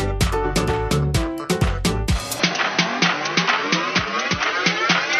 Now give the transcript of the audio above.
(no speech)